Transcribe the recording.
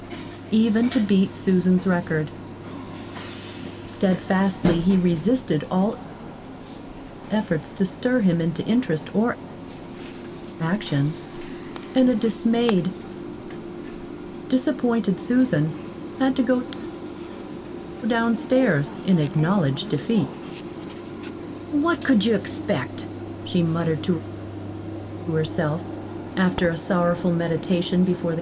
even to beat Susan's record. Steadfastly he resisted all efforts to stir him into interest or action, and a dismayed, disappointed Susan had to go downstairs in acknowledged defeat. "What could you expect?" she muttered to herself after a sorrowful meditation before the